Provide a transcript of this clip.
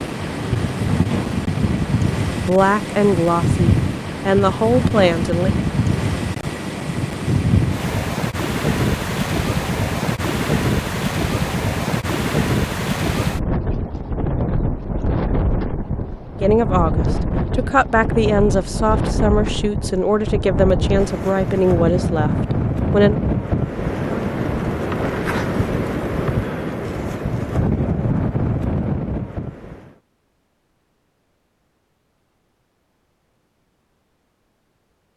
black and glossy, and the whole plant and leaf. Beginning of August, to cut back the ends of soft summer shoots in order to give them a chance of ripening what is left.